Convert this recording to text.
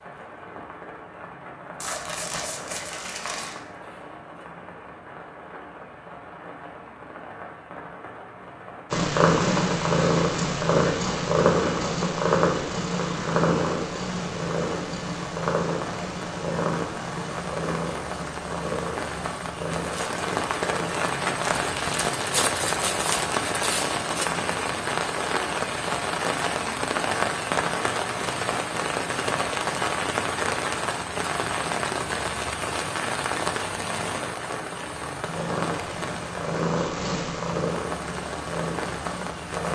(no speech)